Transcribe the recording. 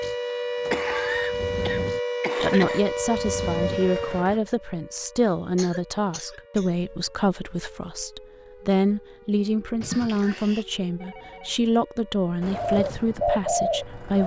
But not yet satisfied, he required of the prince still another task. The way it was covered with frost. Then, leading Prince Milan from the chamber, she locked the door and they fled through the passage by